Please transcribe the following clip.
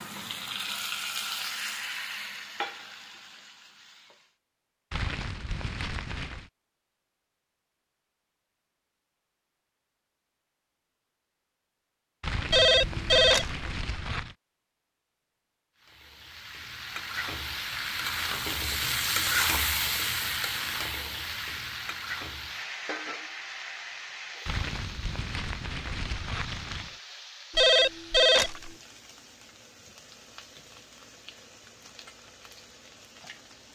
(no speech)